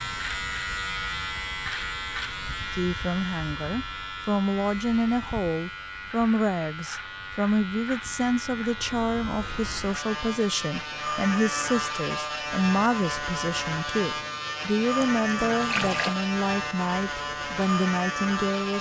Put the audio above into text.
Okay, from hunger, from lodging in a hole, from rags, from a vivid sense of the charm of his social position and his sister's and mother's position too. Do you remember that moonlight night when the nightingale was